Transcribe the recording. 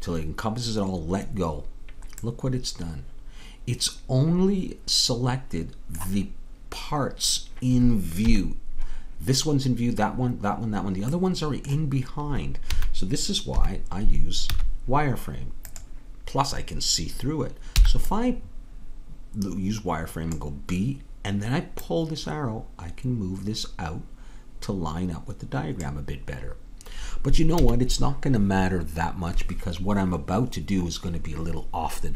till it encompasses it all, let go. Look what it's done. It's only selected the parts in view. This one's in view, that one, that one, that one. The other ones are in behind. So this is why I use wireframe. Plus I can see through it. So if I use wireframe and go B, and then I pull this arrow, I can move this out to line up with the diagram a bit better. But you know what? It's not going to matter that much, because what I'm about to do is going to be a little off the